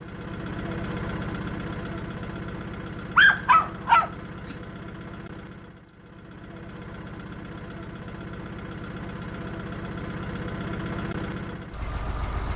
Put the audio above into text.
(no speech)